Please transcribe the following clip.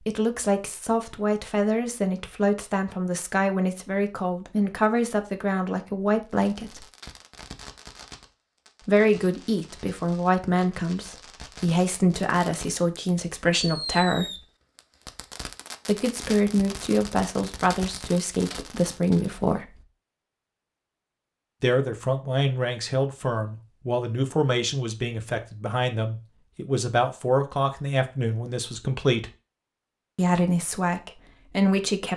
It looks like soft white feathers and it floats down from the sky when it's very cold and covers up the ground like a white blanket. Very good eat before the white man comes, he hastened to add as he saw Jean's expression of terror. The good spirit moved 2 of Basil's brothers to escape the spring before. There their front line ranks held firm, while the new formation was being effected behind them. It was about 4 o'clock in the afternoon when this was complete. He had in his swag, and which he kept